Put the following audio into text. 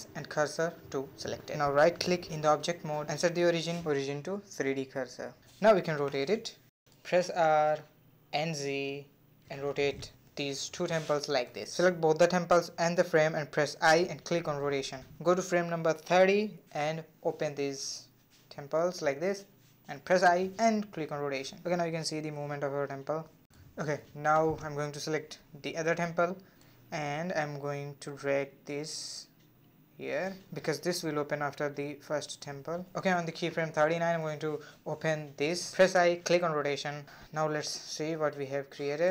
and cursor to selected. Now right click in the object mode and set the origin to 3D cursor. Now we can rotate it. Press R and Z and rotate these two temples like this. Select both the temples and the frame and press I and click on rotation. Go to frame number 30 and open these temples like this and press I and click on rotation. Okay, now you can see the movement of our temple. Okay, now I'm going to select the other temple and I'm going to drag this here because this will open after the first temple. Okay, on the keyframe 39 I'm going to open this, press I, click on rotation. Now let's see what we have created.